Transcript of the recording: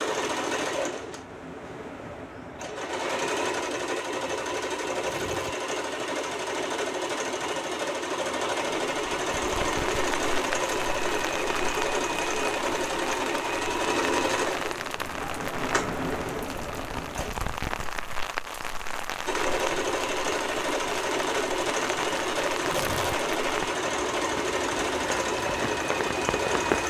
(no speech)